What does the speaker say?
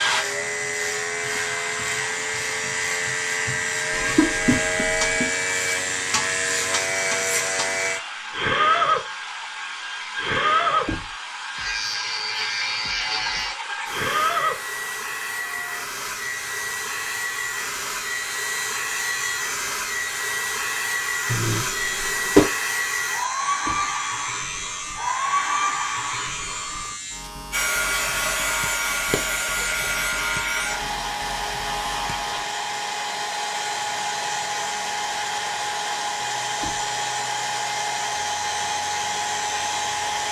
(no speech)